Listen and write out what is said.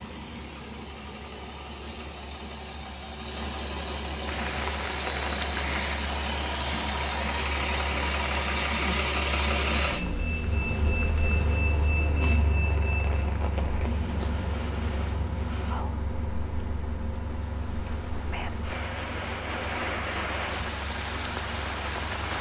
(no speech)